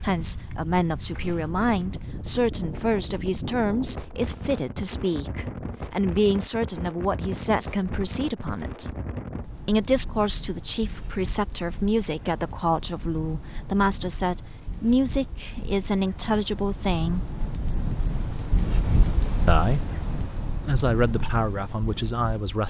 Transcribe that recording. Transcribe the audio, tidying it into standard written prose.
Hence a man of superior mind, certain first of his terms, is fitted to speak, and being certain of what he says can proceed upon it. In a discourse to the chief preceptor of music at the court of Lu, the master said, "Music is an intelligible thing." I, as I read the paragraph on which his eye was resting,